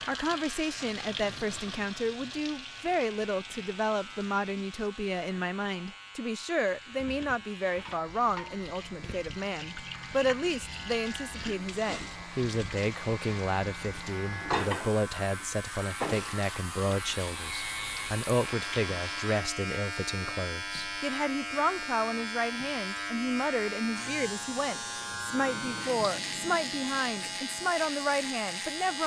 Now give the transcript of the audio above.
Our conversation at that first encounter would do very little to develop the modern utopia in my mind. To be sure, they may not be very far wrong in the ultimate fate of man, but at least they anticipate his end. He was a big, hulking lad of 15, with a bullet head set upon a thick neck and broad shoulders. An awkward figure dressed in ill-fitting clothes. Yet had he throng-plough in his right hand, and he muttered in his beard as he went, "Smite before, smite behind, and smite on the right hand, but never